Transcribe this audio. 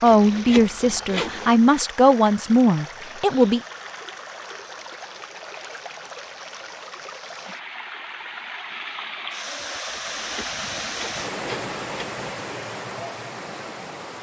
Oh, dear sister, I must go once more. It will be...